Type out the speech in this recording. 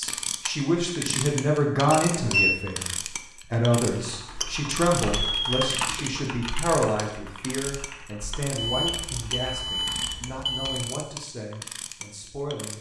She wished that she had never gone into the affair. At others, she trembled lest she should be paralyzed with fear and stand white and gasping, not knowing what to say and spoiling